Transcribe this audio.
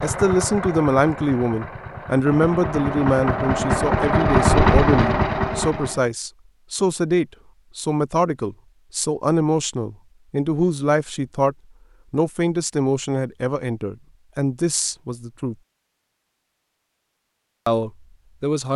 Esther listened to the melancholy woman and remembered the little man whom she saw every day, so orderly, so precise, so sedate, so methodical, so unemotional, into whose life she thought no faintest emotion had ever entered. And this was the truth. There was